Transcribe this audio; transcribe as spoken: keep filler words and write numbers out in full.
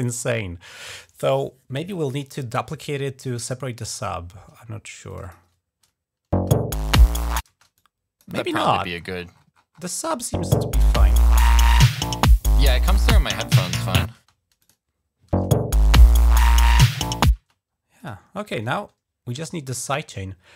insane. So maybe we'll need to duplicate it to separate the sub. I'm not sure. Maybe That'd not. Probably be a good. The sub seems to be fine. Yeah, it comes through in my headphones fine. Yeah, okay, now we just need the sidechain.